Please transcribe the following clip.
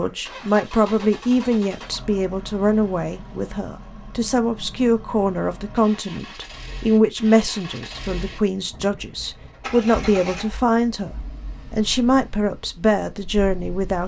George might probably even yet be able to run away with her to some obscure corner of the continent in which messengers from the Queen's judges would not be able to find her, and she might perhaps bear the journey without